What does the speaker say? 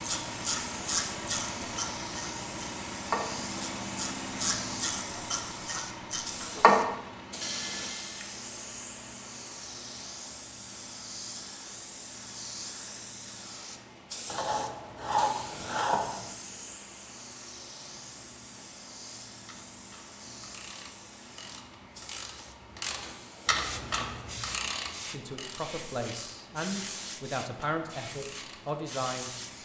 Into its proper place, and, without apparent effort or design,